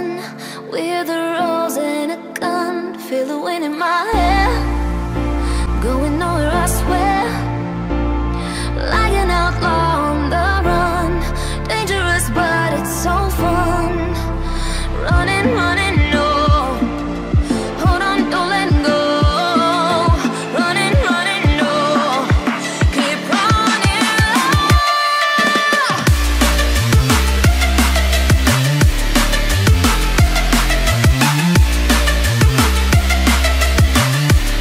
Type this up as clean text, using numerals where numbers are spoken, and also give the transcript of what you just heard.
with a rose and a gun, feel the wind in my hair, going nowhere I swear, like an outlaw on the run, dangerous but it's so fun, running, running, no, hold on, don't let go, running, running, no, keep running,